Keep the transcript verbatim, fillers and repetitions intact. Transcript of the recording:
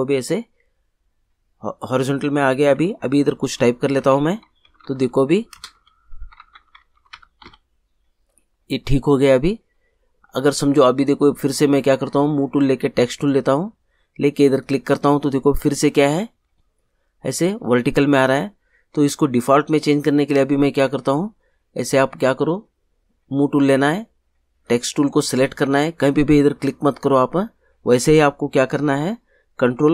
वो भी ऐसे हॉरिजॉन्टल में आ गया। अभी अभी इधर कुछ टाइप कर लेता हूँ मैं, तो देखो अभी ये ठीक हो गया। अभी अगर समझो अभी देखो फिर से मैं क्या करता हूँ, मूव टूल लेके टेक्स्ट टूल लेता हूँ, लेके इधर क्लिक करता हूँ, तो देखो फिर से क्या है ऐसे वर्टिकल में आ रहा है। तो इसको डिफ़ॉल्ट में चेंज करने के लिए अभी मैं क्या करता हूँ, ऐसे आप क्या करो, मूव टूल लेना है, टेक्स्ट टूल को सिलेक्ट करना है, कहीं पे भी इधर क्लिक मत करो आप, वैसे ही आपको क्या करना है, कंट्रोल